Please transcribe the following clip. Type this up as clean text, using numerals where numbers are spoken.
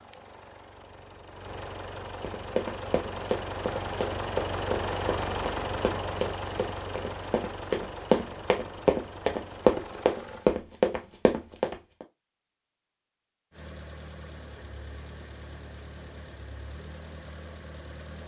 (no speech)